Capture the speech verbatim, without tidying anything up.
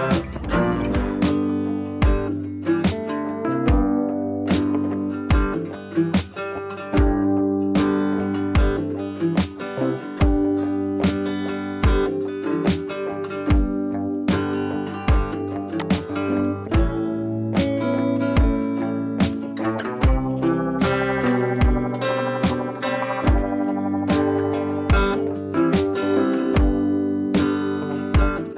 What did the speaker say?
(no speech)